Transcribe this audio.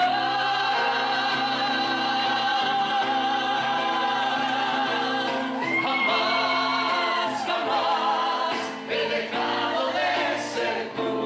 (no speech)